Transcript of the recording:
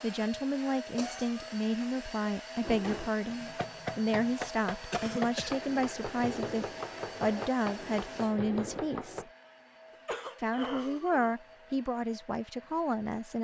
The gentlemanlike instinct made him reply, "I beg your pardon," and there he stopped, as much taken by surprise as if a dove had flown in his face. Found who we were, he brought his wife to call on us, and